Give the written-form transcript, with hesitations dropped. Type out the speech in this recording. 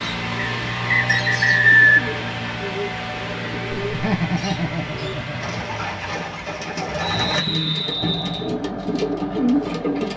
(no speech)